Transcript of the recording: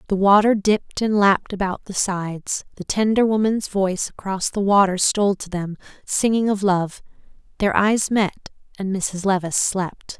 The water dipped and lapped about the sides. The tender woman's voice across the water stole to them, singing of love. Their eyes met, and Mrs. Levis slept.